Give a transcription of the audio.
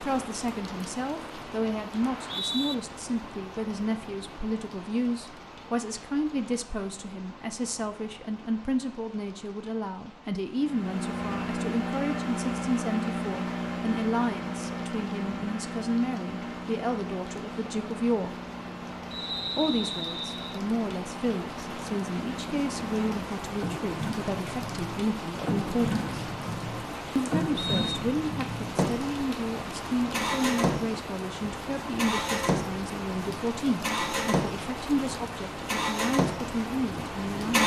Charles II himself, though he had not the smallest sympathy with his nephew's political views, was as kindly disposed to him as his selfish and unprincipled nature would allow, and he even went so far as to encourage in 1674 an alliance between him and his cousin Mary, the elder daughter of the Duke of York. All these raids were more or less failures, since in each case William had to retreat without effecting anything of importance. From the very first, William had kept steadily in view a scheme of forming a race coalition to curb the English resistance on Louis XIV, and for effecting this object, an alliance between England and the United